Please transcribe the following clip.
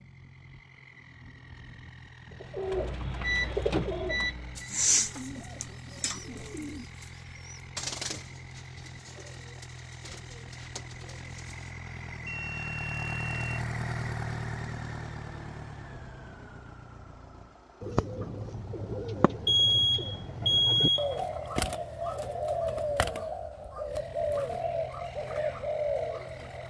(no speech)